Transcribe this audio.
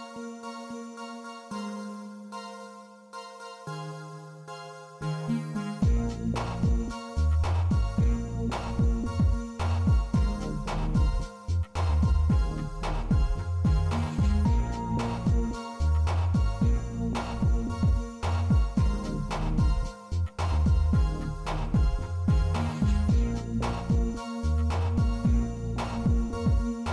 (no speech)